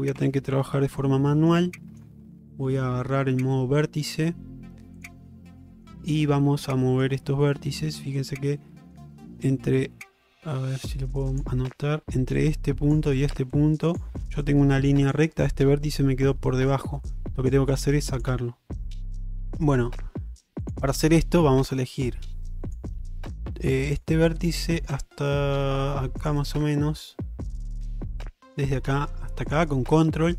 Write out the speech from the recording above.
voy a tener que trabajar de forma manual. Voy a agarrar el modo vértice y vamos a mover estos vértices. Fíjense que entre, a ver si lo puedo anotar, entre este punto y este punto yo tengo una línea recta. Este vértice me quedó por debajo, lo que tengo que hacer es sacarlo. Bueno, para hacer esto vamos a elegir este vértice hasta acá más o menos, desde acá hasta acá con control.